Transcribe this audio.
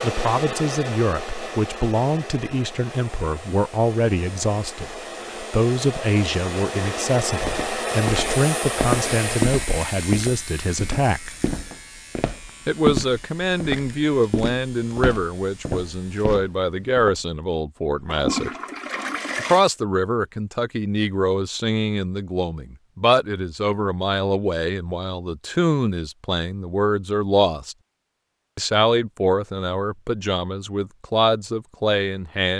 The provinces of Europe, which belonged to the Eastern Emperor, were already exhausted. Those of Asia were inaccessible, and the strength of Constantinople had resisted his attack. It was a commanding view of land and river which was enjoyed by the garrison of old Fort Massac. Across the river, a Kentucky Negro is singing in the gloaming, but it is over a mile away, and while the tune is playing, the words are lost. We sallied forth in our pajamas with clods of clay in hand,